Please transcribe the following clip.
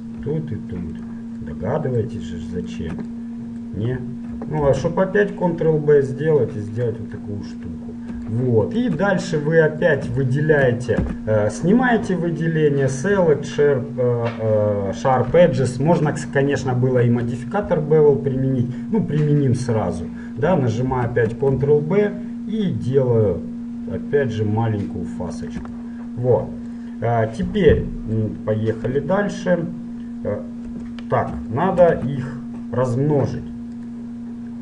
Тут и тут. Догадываетесь же зачем? Не? Ну, а чтобы опять Ctrl-B сделать и сделать вот такую штуку. Вот. И дальше вы опять выделяете, снимаете выделение, Select, Sharp Edges. Можно, конечно, было и модификатор Bevel применить. Ну, применим сразу. Да, нажимаю опять Ctrl-B и делаю, опять же, маленькую фасочку. Вот. Теперь поехали дальше. Так, надо их размножить.